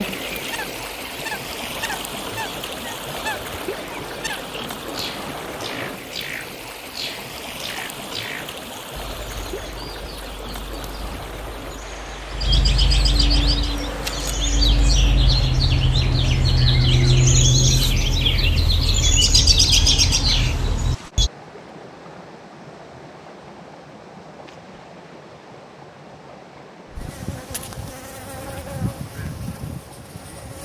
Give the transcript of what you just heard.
(no speech)